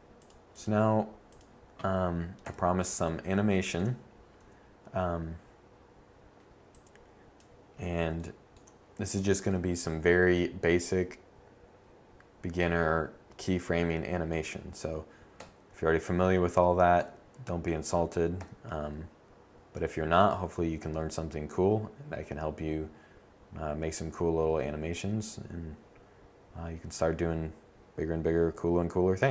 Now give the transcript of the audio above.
So now I promised some animation, and this is just going to be some very basic beginner keyframing animation. So if you're already familiar with all that, don't be insulted. But if you're not, hopefully you can learn something cool that can help you make some cool little animations, and you can start doing bigger and bigger, cooler and cooler things.